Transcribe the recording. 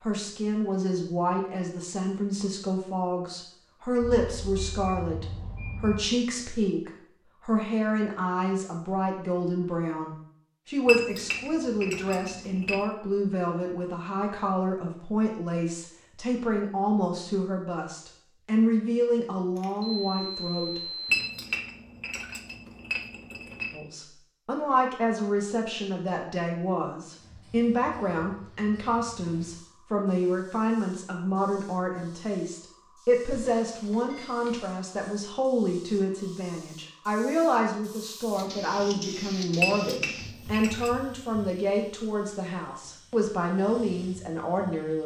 Her skin was as white as the San Francisco fogs. Her lips were scarlet, her cheeks pink, her hair and eyes a bright golden brown. She was exquisitely dressed in dark blue velvet with a high collar of point lace tapering almost to her bust and revealing a long white throat. Unlike as a reception of that day was, in background and costumes from the refinements of modern art and taste, it possessed one contrast that was wholly to its advantage. I realized with the start that I was becoming morbid and turned from the gate towards the house. It was by no means an ordinary